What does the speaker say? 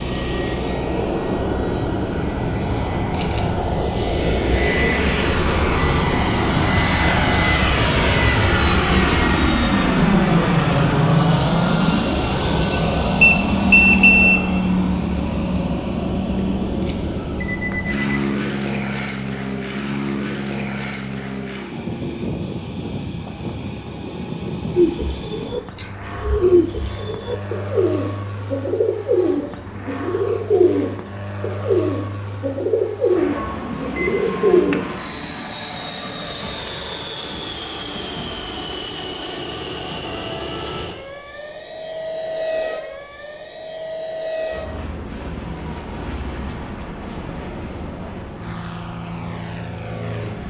(no speech)